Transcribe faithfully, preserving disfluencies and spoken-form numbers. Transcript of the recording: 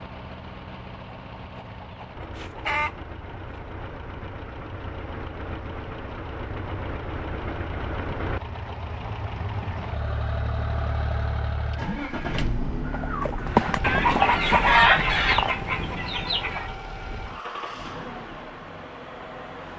(no speech)